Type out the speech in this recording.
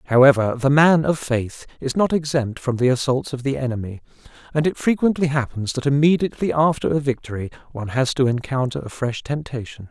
However, the man of faith is not exempt from the assaults of the enemy, and it frequently happens that immediately after a victory one has to encounter a fresh temptation.